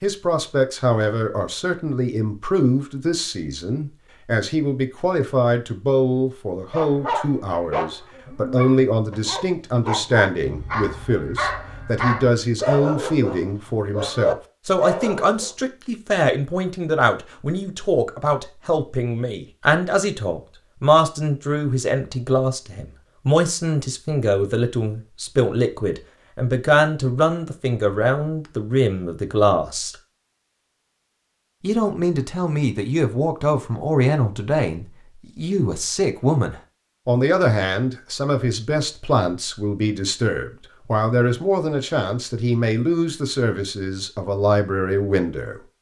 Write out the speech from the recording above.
His prospects, however, are certainly improved this season, as he will be qualified to bowl for the whole 2 hours, but only on the distinct understanding with Phyllis that he does his own fielding for himself. So I think I'm strictly fair in pointing that out when you talk about helping me. And as he talked, Marston drew his empty glass to him, moistened his finger with a little spilt liquid, and began to run the finger round the rim of the glass. You don't mean to tell me that you have walked over from Oriental to Dane? You a sick woman. On the other hand, some of his best plants will be disturbed, while there is more than a chance that he may lose the services of a library window.